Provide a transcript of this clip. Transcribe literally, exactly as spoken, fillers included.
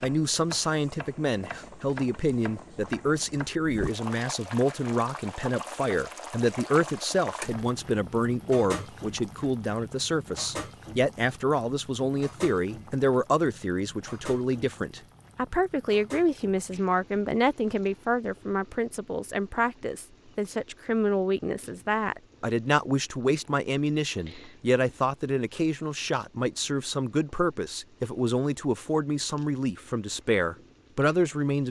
I knew some scientific men held the opinion that the Earth's interior is a mass of molten rock and pent-up fire, and that the Earth itself had once been a burning orb which had cooled down at the surface. Yet, after all, this was only a theory, and there were other theories which were totally different. I perfectly agree with you, Missus Markham, but nothing can be further from my principles and practice than such criminal weakness as that. I did not wish to waste my ammunition, yet I thought that an occasional shot might serve some good purpose if it was only to afford me some relief from despair. But others remained